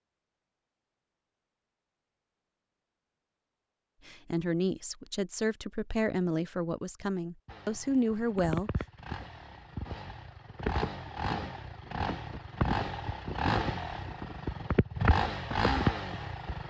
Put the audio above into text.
and her niece, which had served to prepare Emily for what was coming. Those who knew her well